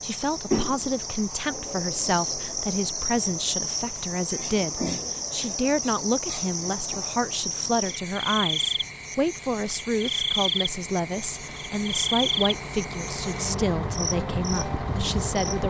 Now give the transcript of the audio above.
She felt a positive contempt for herself that his presence should affect her as it did. She dared not look at him lest her heart should flutter to her eyes. "Wait for us, Ruth," called Mrs. Levice, and the slight white figure stood still till they came up. She said with